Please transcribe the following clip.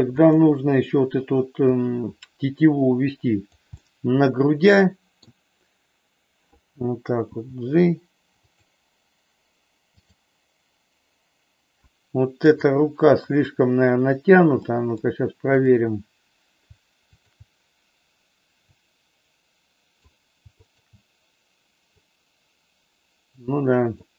Тогда нужно еще вот эту вот тетиву увести на грудя. Вот так вот. Вот эта рука слишком, наверное, натянута. А ну-ка сейчас проверим. Ну да.